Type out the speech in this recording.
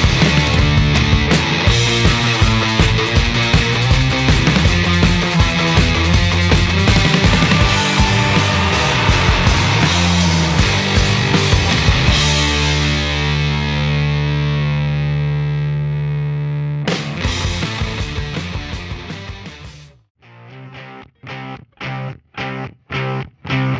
(no speech)